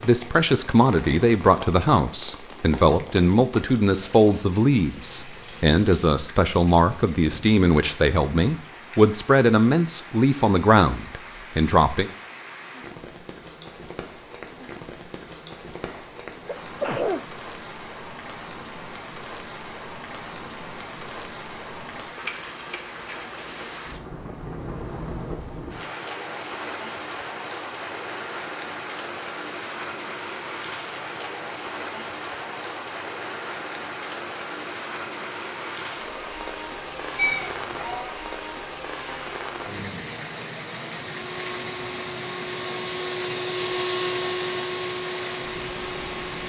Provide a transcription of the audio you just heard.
This precious commodity they brought to the house, enveloped in multitudinous folds of leaves, and, as a special mark of the esteem in which they held me, would spread an immense leaf on the ground, and dropping